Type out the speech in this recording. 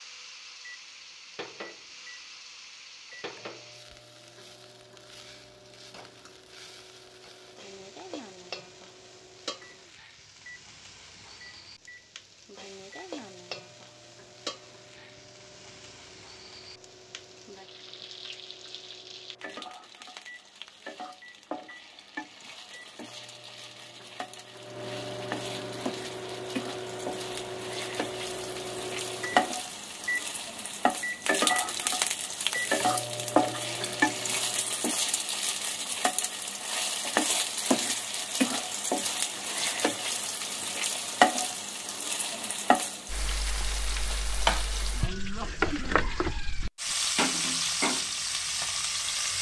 (no speech)